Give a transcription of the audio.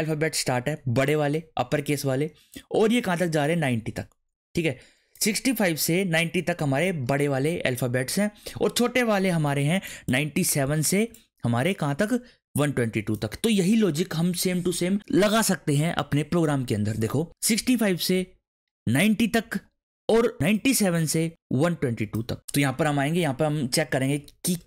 Alphabet start है, बड़े वाले अपर केस वाले, और ये कहाँ तक जा रहे हैं 90 तक, ठीक है। 65 से 90 तक हमारे बड़े वाले अल्फ़ाबेट्स हैं और छोटे वाले हमारे हैं 97 से हमारे कहाँ तक 122 तक। तो यही लॉजिक हम सेम टू सेम लगा सकते हैं अपने प्रोग्राम के अंदर। देखो 65 से 90 तक और 97 से 122 तक। तो यहाँ पर हम आएंगे, यहाँ पर हम चेक करेंगे कि